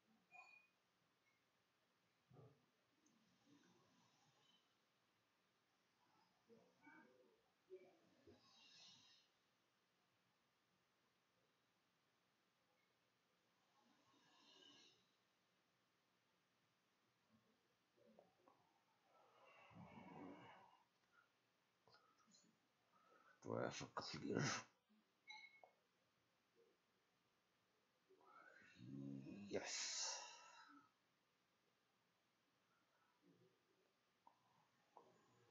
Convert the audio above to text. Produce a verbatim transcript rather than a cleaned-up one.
Traffic clear. Yes.